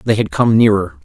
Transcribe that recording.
They had come nearer.